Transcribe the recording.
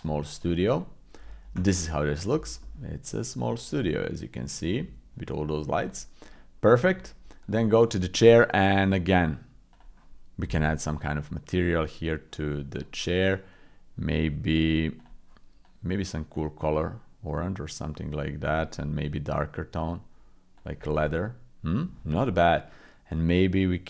small studio. This is how this looks. It's a small studio, as you can see, with all those lights. Perfect. Then go to the chair, and again, we can add some kind of material here to the chair. Maybe some cool color, orange or something like that, and maybe darker tone, like leather. Not bad. And maybe we